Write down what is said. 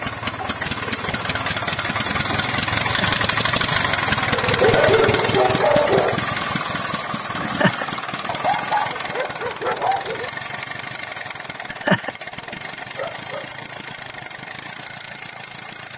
(no speech)